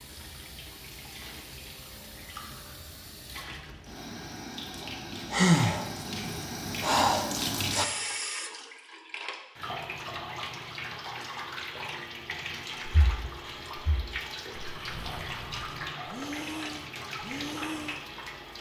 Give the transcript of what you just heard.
(no speech)